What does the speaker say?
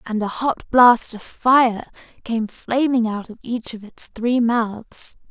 and a hot blast of fire came flaming out of each of its 3 mouths.